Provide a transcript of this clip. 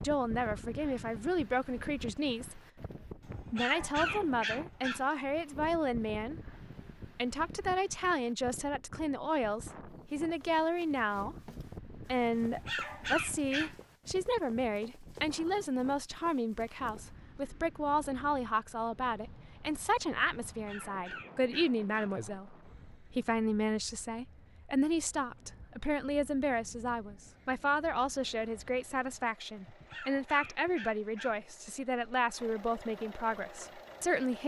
Joel will never forgive me if I've really broken a creature's knees. Then I telephoned Mother and saw Harriet's violin man and talked to that Italian Joe set out to clean the oils. He's in the gallery now. And let's see, she's never married, and she lives in the most charming brick house with brick walls and hollyhocks all about it, and such an atmosphere inside. Good evening, mademoiselle, he finally managed to say, and then he stopped, apparently as embarrassed as I was. My father also showed his great satisfaction, and in fact everybody rejoiced to see that at last we were both making progress. Certainly